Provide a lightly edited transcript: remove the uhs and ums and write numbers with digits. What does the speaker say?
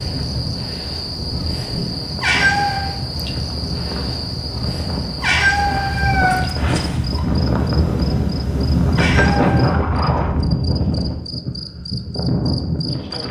(no speech)